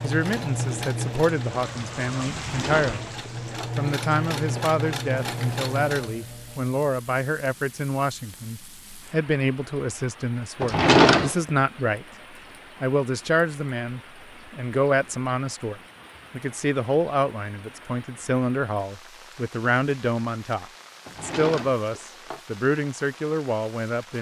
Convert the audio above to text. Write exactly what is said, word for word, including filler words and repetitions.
His remittances had supported the Hawkins family entirely, from the time of his father's death until latterly, when Laura, by her efforts in Washington, had been able to assist in this work. This is not right. I will discharge the man and go at some honest work. We could see the whole outline of its pointed cylinder hull, with the rounded dome on top. Still above us, the brooding circular wall went up in